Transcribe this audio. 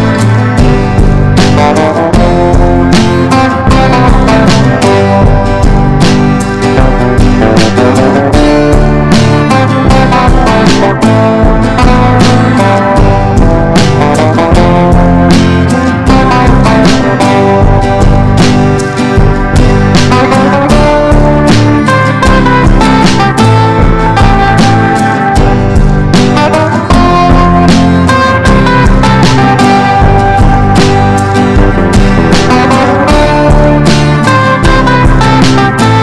(no speech)